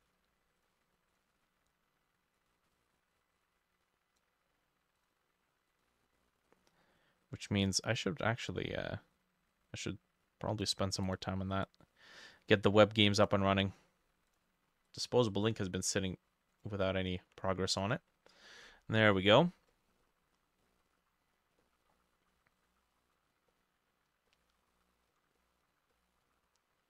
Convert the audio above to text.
Which means I should actually, I should probably spend some more time on that. Get the web games up and running. Disposable Link has been sitting without any progress on it. There we go.